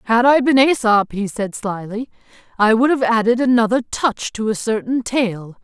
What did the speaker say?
"Had I been Aesop," he said slyly, "I would have added another touch to a certain tale.